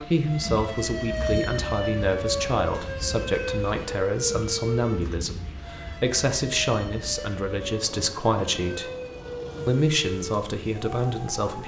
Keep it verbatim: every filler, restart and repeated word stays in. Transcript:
He himself was a weakly and highly nervous child, subject to night terrors and somnambulism, excessive shyness and religious disquietude. The missions after he had abandoned self-abuse